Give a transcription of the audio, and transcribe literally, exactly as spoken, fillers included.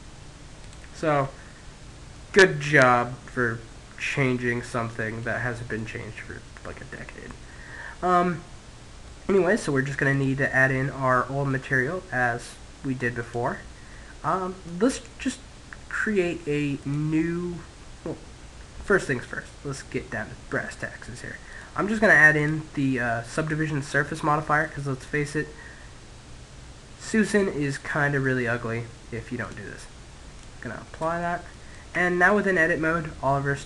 So, good job for changing something that hasn't been changed for like a decade. Um, anyway, so we're just going to need to add in our old material as we did before. Um, let's just create a new, well, first things first, let's get down to brass taxes here. I'm just going to add in the uh, subdivision surface modifier, because let's face it, Susan is kind of really ugly if you don't do this. I'm going to apply that, and now within edit mode, all of our